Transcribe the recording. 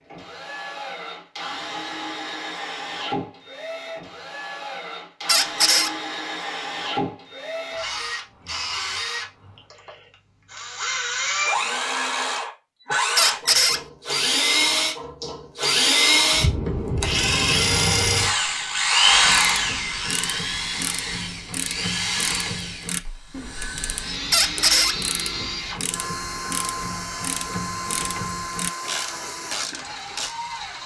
(no speech)